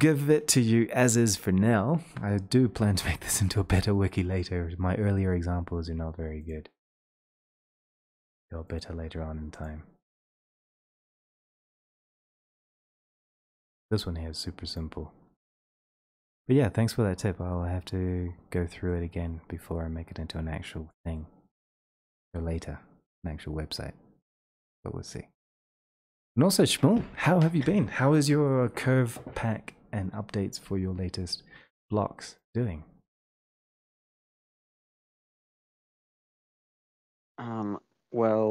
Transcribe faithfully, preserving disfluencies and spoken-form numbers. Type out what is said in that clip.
give it to you as is for now. I do plan to make this into a better wiki later. My earlier examples are not very good. They'll better later on in time. This one here is super simple. But yeah, thanks for that tip. I'll have to go through it again before I make it into an actual thing. Or later, an actual website. But we'll see. And also, Shmuel, how have you been? How is your curve pack and updates for your latest blocks doing? Um, well,